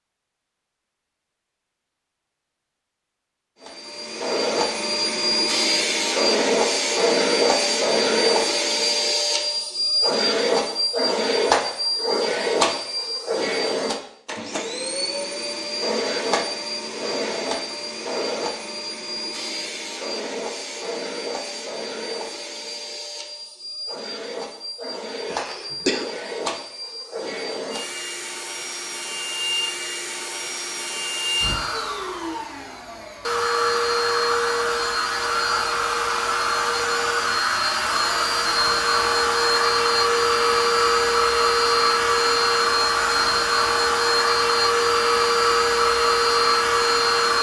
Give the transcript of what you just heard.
(no speech)